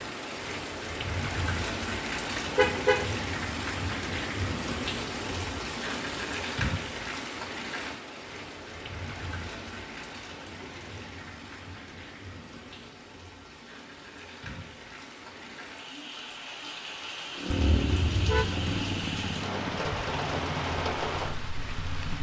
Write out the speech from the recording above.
(no speech)